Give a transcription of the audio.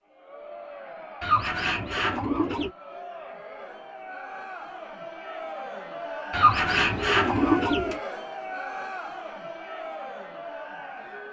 (no speech)